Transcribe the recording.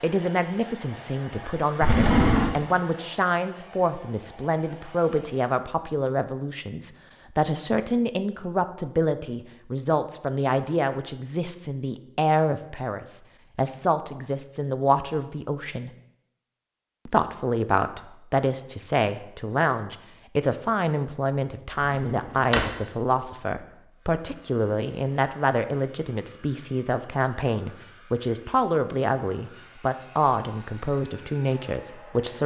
It is a magnificent thing to put on record, and one which shines forth in the splendid probity of our popular revolutions, that a certain incorruptibility results from the idea which exists in the air of Paris, as salt exists in the water of the ocean. Thoughtfully about, that is to say, to lounge, is a fine employment of time in the eyes of the philosopher, particularly in that rather illegitimate species of campaign, which is tolerably ugly, but odd and composed of two natures, which